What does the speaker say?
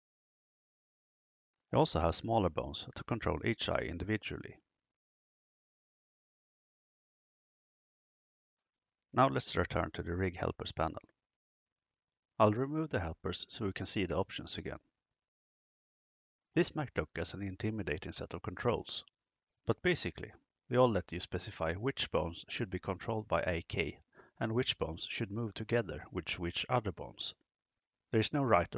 It also has smaller bones to control each eye individually. Now let's return to the Rig Helpers panel. I'll remove the helpers so we can see the options again. This might look as an intimidating set of controls, but basically, we all let you specify which bones should be controlled by AK and which bones should move together with which other bones. There is no right